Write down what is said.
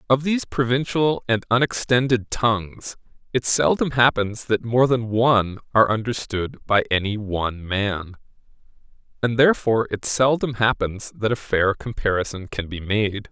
Of these provincial and unextended tongues, it seldom happens that more than one are understood by any one man, and therefore it seldom happens that a fair comparison can be made.